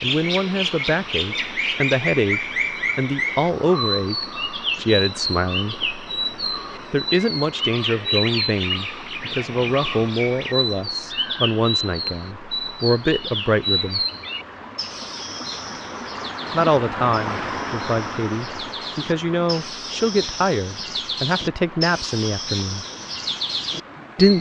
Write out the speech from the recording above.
when one has the backache, and the headache, and the all-over ache," she added, smiling, "there isn't much danger of growing vain because of a ruffle more or less on one's nightgown, or a bit of bright ribbon." "Not all the time," replied Katy, "because, you know, she'll get tired and have to take naps in the afternoon."